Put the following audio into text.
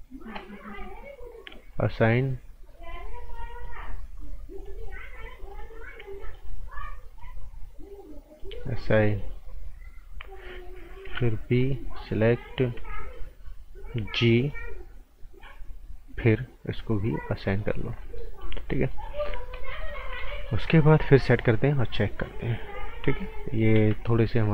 assign फिर P select G, फिर इसको भी असाइन कर लो। ठीक है, उसके बाद फिर सेट करते हैं और चेक करते हैं। ठीक है, ये थोड़े से